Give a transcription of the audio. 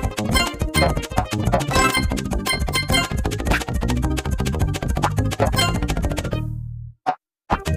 (no speech)